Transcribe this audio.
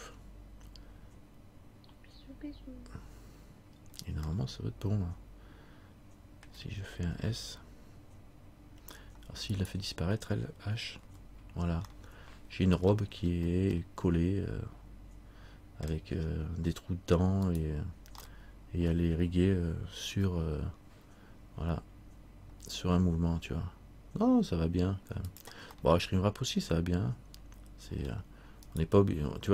Et normalement ça va être bon là. Si je fais un S. Alors s'il la fait disparaître, elle, H. Voilà. J'ai une robe qui est collée avec des trous dedans et elle est riguée sur voilà, sur un mouvement, tu vois. Non, ça va bien quand même. Bon, Shrimp Wrap aussi ça va bien. C'est on n'est pas obligé, tu vois.